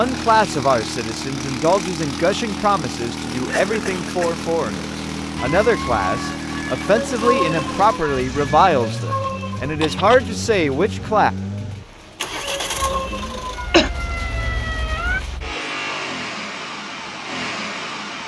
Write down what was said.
One class of our citizens indulges in gushing promises to do everything for foreigners. Another class offensively and improperly reviles them, and it is hard to say which class.